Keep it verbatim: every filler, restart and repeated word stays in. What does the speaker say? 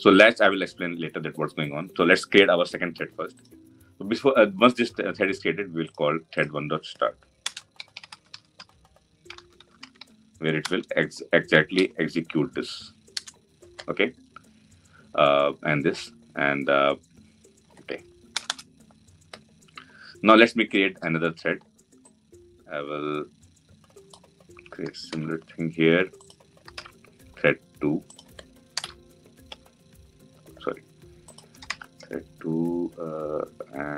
So let's, I will explain later that what's going on. So let's create our second thread first. So before, uh, once this thread is created, we'll call thread one dot start, where it will ex exactly execute this. Okay. Uh, and this, and uh, okay. Now let me create another thread. I will create similar thing here. Thread two. Sorry. Thread two uh, and